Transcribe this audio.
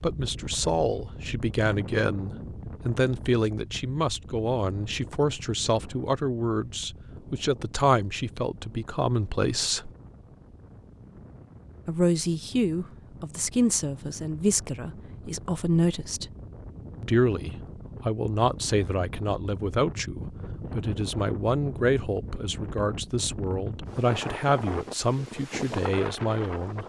"But Mr. Saul," she began again, and then feeling that she must go on, she forced herself to utter words which at the time she felt to be commonplace. A rosy hue of the skin surface and viscera is often noticed. "Dearly, I will not say that I cannot live without you, but it is my one great hope as regards this world that I should have you at some future day as my own.